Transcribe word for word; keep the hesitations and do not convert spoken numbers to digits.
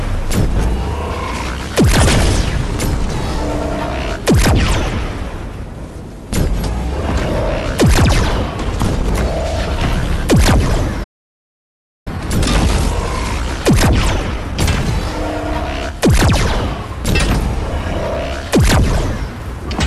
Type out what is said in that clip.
(no speech)